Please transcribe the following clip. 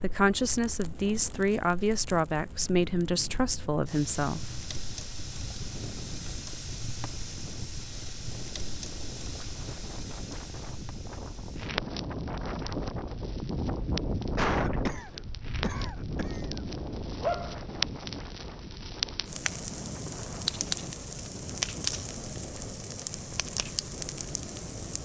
The consciousness of these 3 obvious drawbacks made him distrustful of himself.